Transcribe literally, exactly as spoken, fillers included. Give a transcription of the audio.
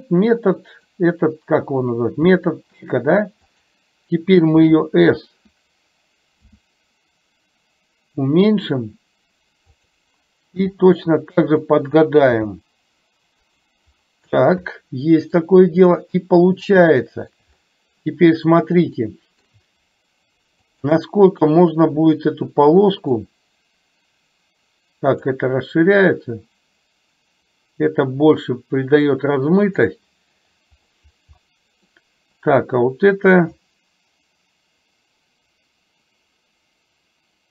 метод, этот, как его назвать, метод тика, да? Теперь мы ее S уменьшим и точно так же подгадаем. Так, есть такое дело. И получается. Теперь смотрите, насколько можно будет эту полоску. Так, это расширяется. Это больше придает размытость. Так, а вот это